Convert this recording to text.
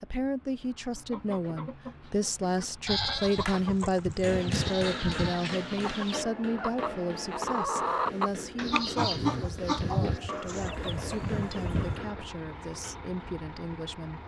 Apparently he trusted no one. This last trick played upon him by the daring Scarlet Pimpernel had made him suddenly doubtful of success, unless he himself was there to watch, direct, and superintend the capture of this impudent Englishman.